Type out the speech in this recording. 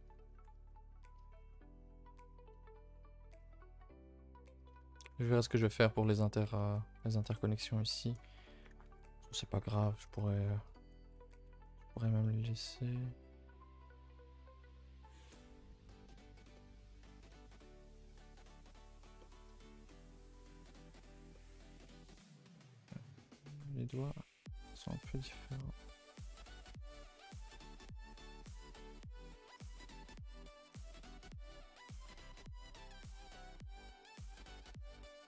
Je verrai ce que je vais faire pour les interconnexions ici. C'est pas grave, je pourrais même les laisser. Les doigts sont un peu différents.